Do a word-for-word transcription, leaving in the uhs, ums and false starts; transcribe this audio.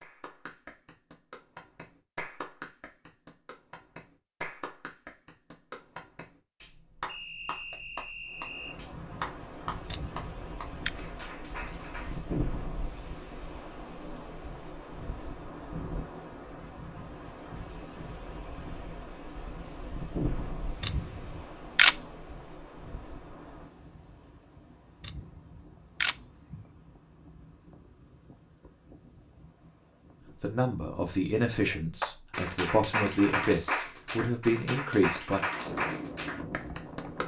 The number of the inefficients at the bottom of the abyss would have been increased by